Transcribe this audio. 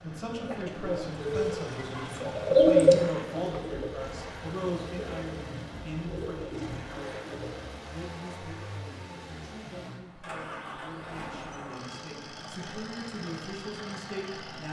When such a free press in defense of the play hero of all the free press arose in Ireland in the first superior to the officials in the state.